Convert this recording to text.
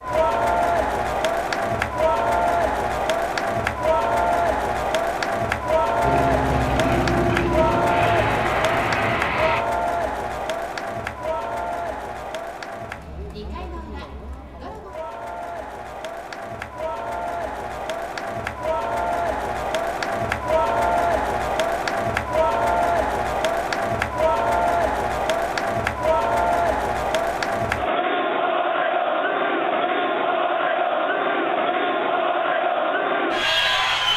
(no speech)